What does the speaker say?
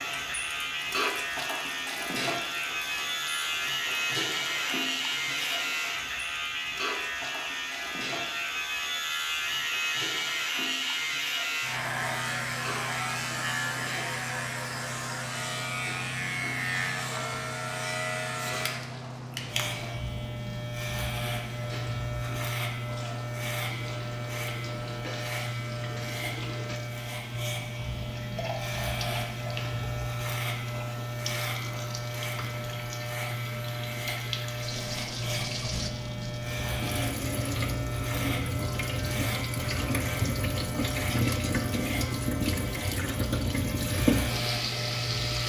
(no speech)